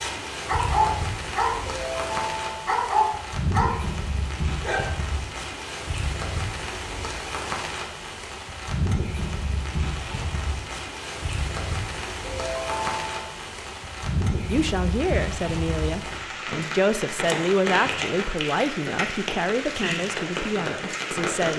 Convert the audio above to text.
"You shall hear," said Amelia. And Joseph said Lee was actually polite enough to carry the candles to the piano. He said